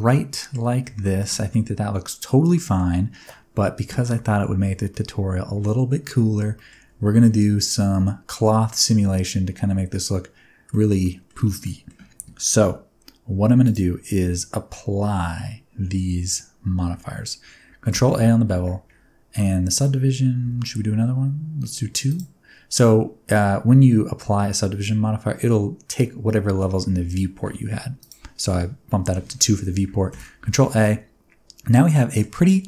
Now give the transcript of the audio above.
right like this. I think that that looks totally fine, but because I thought it would make the tutorial a little bit cooler, we're going to do some cloth simulation to kind of make this look really poofy. So what I'm going to do is apply these modifiers. Control A on the bevel, and the subdivision, should we do another one? Let's do 2. So when you apply a subdivision modifier, it'll take whatever levels in the viewport you had. So I bumped that up to 2 for the viewport. Control A. Now we have a pretty